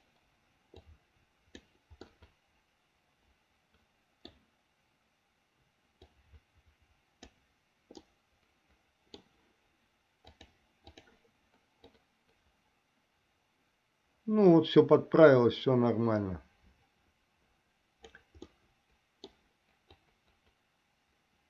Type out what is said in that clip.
Ну вот все подправилось, все нормально.